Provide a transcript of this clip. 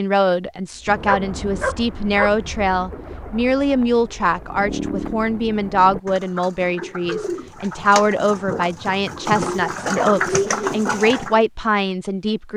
road and struck out into a steep, narrow trail, merely a mule track arched with hornbeam and dogwood and mulberry trees, and towered over by giant chestnuts and oaks, and great white pines and deep green